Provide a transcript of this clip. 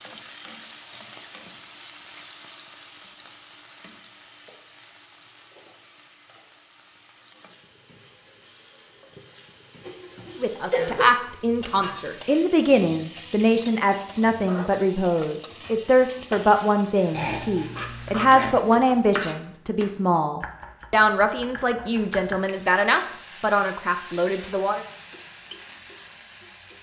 With us to act in concert. In the beginning, the nation asked nothing but repose. It thirsts for but one thing, peace. It has but one ambition, to be small. Down ruffians like you, gentlemen, is bad enough, but on a craft loaded to the water...